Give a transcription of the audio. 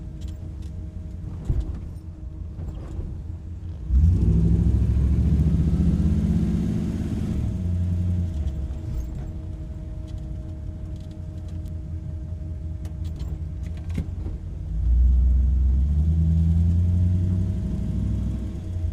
(no speech)